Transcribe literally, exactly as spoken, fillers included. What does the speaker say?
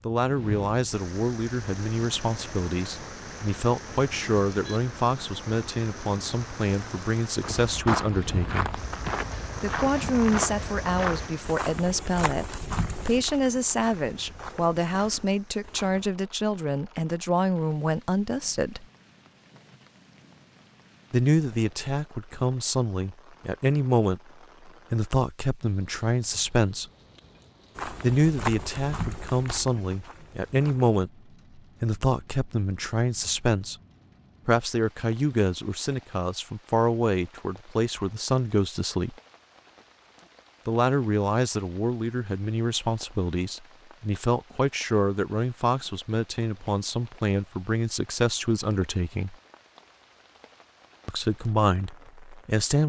The latter realized that a war leader had many responsibilities, and he felt quite sure that Running Fox was meditating upon some plan for bringing success to his undertaking. The quadroon sat for hours before Edna's palette, patient as a savage, while the housemaid took charge of the children and the drawing room went undusted. They knew that the attack would come suddenly, at any moment, and the thought kept them in trying suspense. They knew that the attack would come suddenly, at any moment, and the thought kept them in trying suspense. Perhaps they are Cayugas or Senecas from far away toward the place where the sun goes to sleep. The latter realized that a war leader had many responsibilities, and he felt quite sure that Running Fox was meditating upon some plan for bringing success to his undertaking. Fox had combined, and Stan